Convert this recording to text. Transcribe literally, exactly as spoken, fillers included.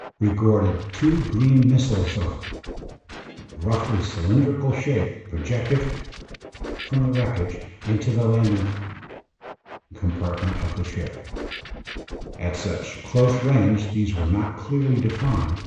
recorded two green missile shots, roughly cylindrical shape, projected from the wreckage into the landing compartment of the ship. At such close range, these were not clearly defined,